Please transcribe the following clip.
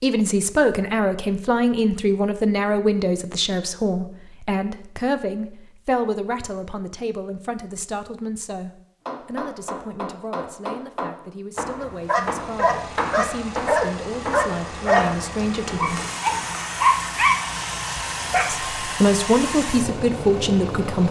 Even as he spoke, an arrow came flying in through one of the narrow windows of the sheriff's hall, and, curving, fell with a rattle upon the table in front of the startled Monceux. Another disappointment to Roberts lay in the fact that he was still away from his father, who seemed destined all his life to remain a stranger to him. The most wonderful piece of good fortune that could come